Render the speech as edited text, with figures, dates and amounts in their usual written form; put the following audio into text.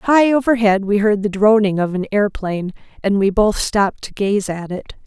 High overhead, we heard the droning of an airplane, and we both stopped to gaze at it.